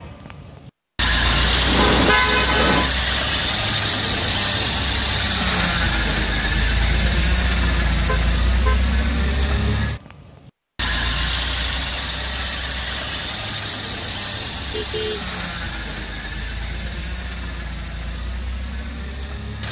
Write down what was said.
(no speech)